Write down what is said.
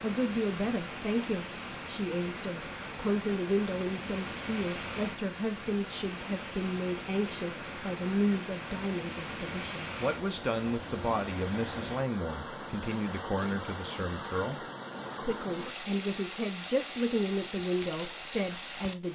A good deal better, thank you, she answered, closing the window in some fear lest her husband should have been made anxious by the news of Diamond's expedition. What was done with the body of Mrs. Langmore? Continued the coroner to the servant girl. Quickly, and with his head just looking in at the window, said, as the